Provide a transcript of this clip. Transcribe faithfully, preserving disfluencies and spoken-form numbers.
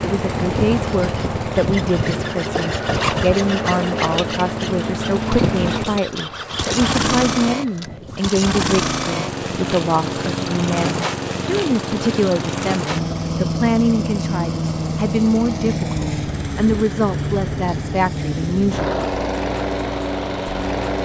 It was a good day's work that we did this Christmas, getting the army all across the river so quickly and quietly that we surprised the enemy and gained a victory with the loss of three men. During this particular December, the planning and contriving had been more difficult and the result less satisfactory than usual.